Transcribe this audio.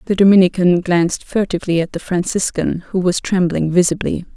The Dominican glanced furtively at the Franciscan, who was trembling visibly.